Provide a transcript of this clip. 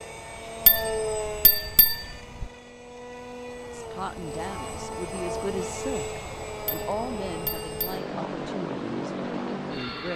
Cotton damask would be as good as silk, and all men having like opportunities for the equally great.